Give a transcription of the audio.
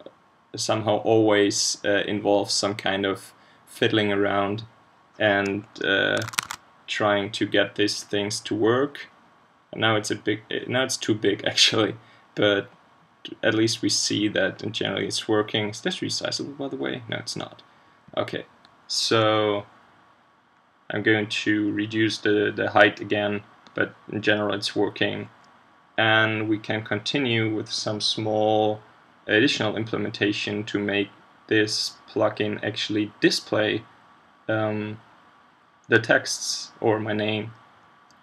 somehow always involves some kind of fiddling around and trying to get these things to work. Now it's too big actually, but at least we see that in generally it's working. Is this resizable, by the way? No, it's not. Okay, so I'm going to reduce the height again, but in general it's working. And we can continue with some small additional implementation to make this plugin actually display the texts or my name.